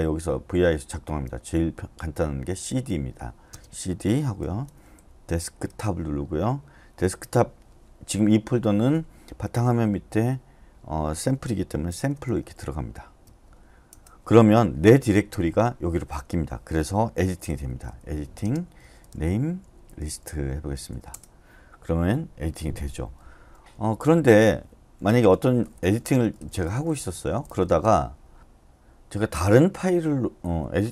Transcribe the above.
여기서 VI에서 작동합니다. 제일 간단한 게 CD입니다. CD 하고요. 데스크탑을 누르고요. 데스크탑 지금 이 폴더는 바탕화면 밑에 샘플이기 때문에 샘플로 이렇게 들어갑니다. 그러면 내 디렉토리가 여기로 바뀝니다. 그래서 에디팅이 됩니다. 에디팅, 네임, 리스트 해보겠습니다. 그러면 에디팅이 되죠. 그런데 만약에 어떤 에디팅을 제가 하고 있었어요. 그러다가 제가 다른 파일을